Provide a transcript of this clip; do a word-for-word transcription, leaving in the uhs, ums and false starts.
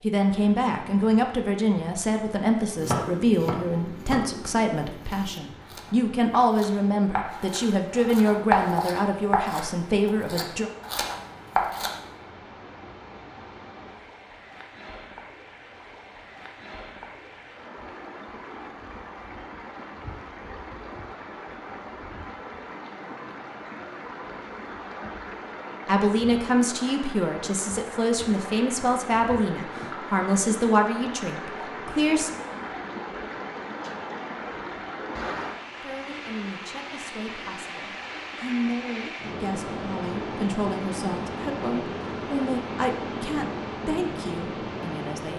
He then came back, and going up to Virginia, said with an emphasis that revealed her intense excitement of passion, "You can always remember that you have driven your grandmother out of your house in favor of a drunk." Abilena comes to you pure, just as it flows from the famous wells of Abilena. Harmless is the water you drink. Clear and in the gentlest way possible. I know, gasped Molly, controlling herself. Edward, only I can't thank you.